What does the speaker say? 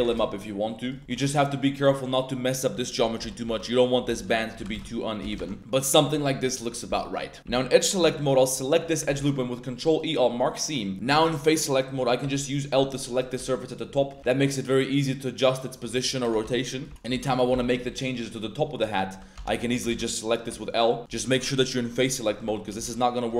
him up if you want to. You just have to be careful not to mess up this geometry too much. You don't want this band to be too uneven. But something like this looks about right. Now in edge select mode, I'll select this edge loop, and with Control E, I'll mark seam. Now in face select mode, I can just use L to select the surface at the top. That makes it very easy to adjust its position or rotation. Anytime I want to make the changes to the top of the hat, I can easily just select this with L. Just make sure that you're in face select mode, because this is not going to work